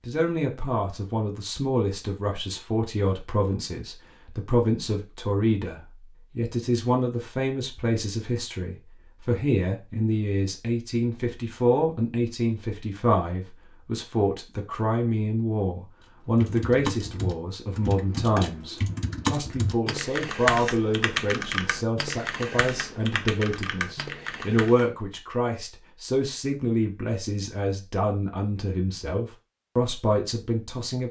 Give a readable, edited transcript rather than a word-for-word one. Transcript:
It is only a part of one of the smallest of Russia's 40-odd provinces, the province of Taurida. Yet it is one of the famous places of history, for here, in the years 1854 and 1855, was fought the Crimean War, one of the greatest wars of modern times. Must be fought so far below the French in self-sacrifice and devotedness, in a work which Christ so signally blesses as done unto himself. Frostbites have been tossing